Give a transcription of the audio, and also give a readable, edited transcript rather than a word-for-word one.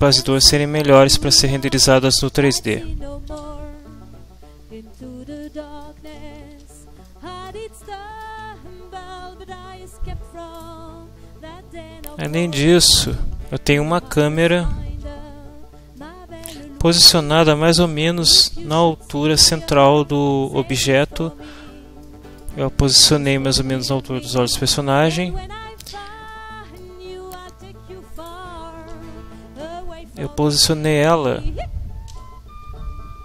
compositores serem melhores para ser renderizadas no 3D. Além disso, eu tenho uma câmera posicionada mais ou menos na altura central do objeto. Eu a posicionei mais ou menos na altura dos olhos do personagem. Eu posicionei ela